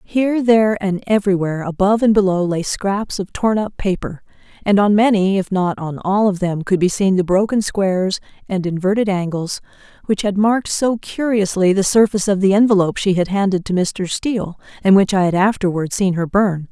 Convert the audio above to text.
Here, there, and everywhere above and below lay scraps of torn-up paper, and on many, if not on all of them, could be seen the broken squares and inverted angles which had marked so curiously the surface of the envelope she had handed to Mr. Steele, and which I had afterward seen her burn.